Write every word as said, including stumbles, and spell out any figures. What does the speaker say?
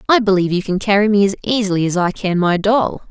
I believe you can carry me as easily as I can my doll.